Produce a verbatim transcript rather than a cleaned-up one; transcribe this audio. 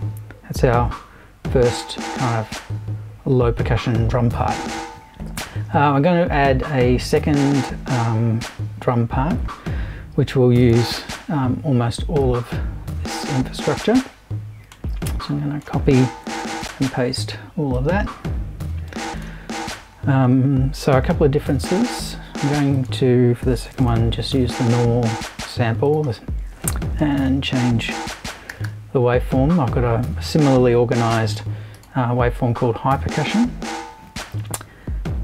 That's our first kind of low percussion drum part. Uh, I'm going to add a second um, drum part, which will use um, almost all of this infrastructure. So I'm going to copy and paste all of that. Um, so a couple of differences. I'm going to, for the second one, just use the normal sample and change the waveform. I've got a similarly organised uh, waveform called high percussion.